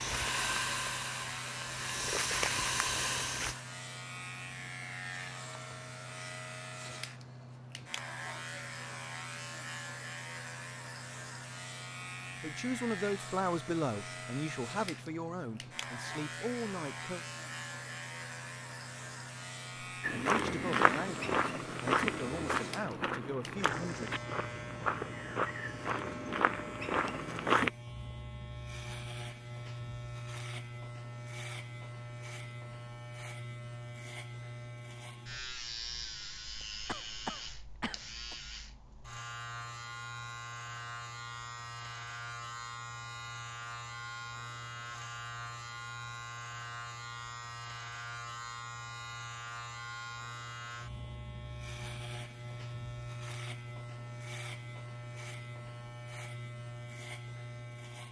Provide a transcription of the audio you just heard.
So choose one of those flowers below, and you shall have it for your own, and sleep all night and reached above the ankle, and it took her almost an hour to go a few hundred.